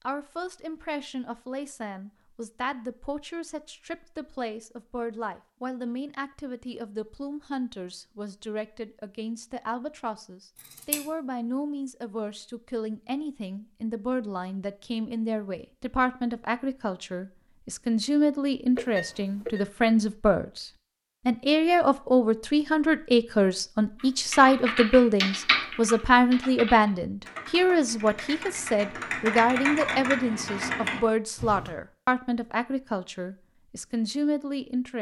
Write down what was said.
Our first impression of Laysan was that the poachers had stripped the place of bird life. While the main activity of the plume hunters was directed against the albatrosses, they were by no means averse to killing anything in the bird line that came in their way. Department of Agriculture is consummately interesting to the friends of birds. An area of over 300 acres on each side of the buildings was apparently abandoned. Here is what he has said regarding the evidences of bird slaughter. Department of Agriculture is consummately interesting.